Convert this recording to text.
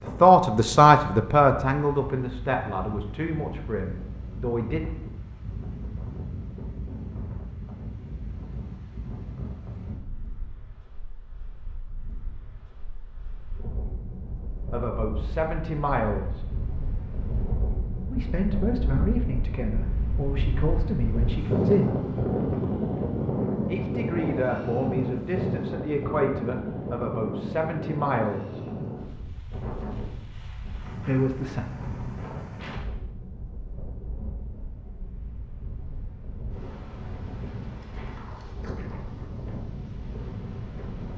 The thought of the sight of the pair tangled up in the stepladder was too much for him, though he did. Of about 70 miles. We spent most of our evening together, or she calls to me when she comes in. Each degree, therefore, means a distance at the equator of about 70 miles. There was the sound.